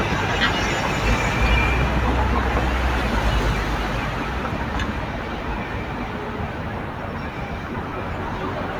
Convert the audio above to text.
(no speech)